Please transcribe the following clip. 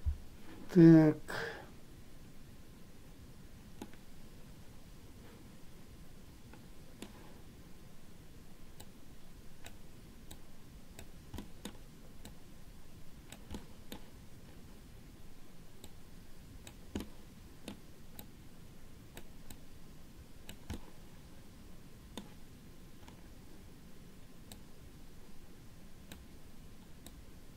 Так.